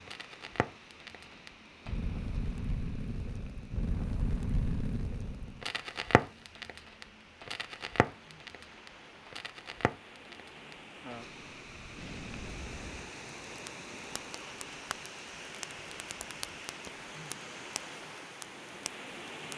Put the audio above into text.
(no speech)